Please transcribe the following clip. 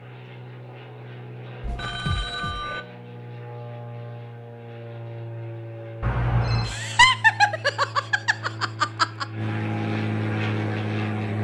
(no speech)